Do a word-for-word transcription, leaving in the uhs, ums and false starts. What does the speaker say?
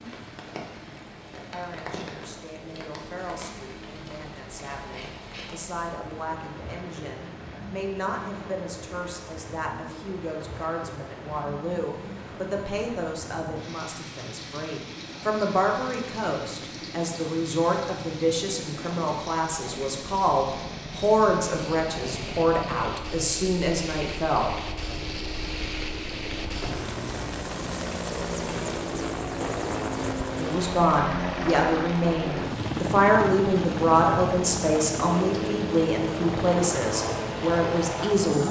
Passengers standing near O'Farrell Street in Van Ness Avenue beside a blackened engine may not have been as terse as that of Hugo's guardsmen at Waterloo, but the pathos of it must have been as great. From the Barbary Coast, as the resort of the vicious and criminal classes was called, hordes of wretches poured out as soon as night fell. It was gone, the other remained, the fire leaving the broad open space only feebly in a few places, where it was easily